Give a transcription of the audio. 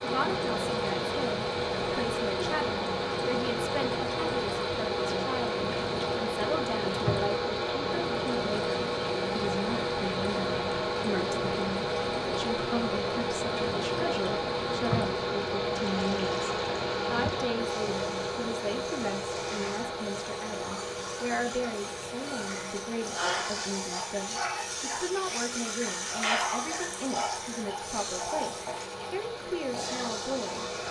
Ron tells him that tale, Prince Mer traveled, where he had spent the happiest part of his childhood, and settled down to a life with Emperor King Wager. He was not King Wager, remarked the king. She had probably kept such a treasure shut up for 15 years. 5 days later, he was laid to rest in Westminster Abbey, where are buried so many of the greatest of England's dead. He could not work in a room unless everything in it was in its proper place. Very queer small boy,